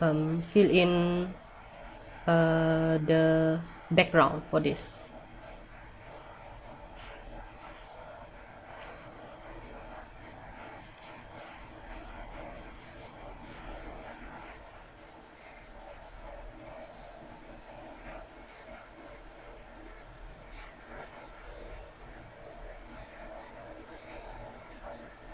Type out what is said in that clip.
fill in the background for this.